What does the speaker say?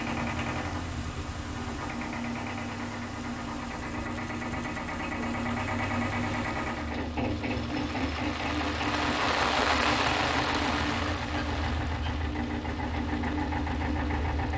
(no speech)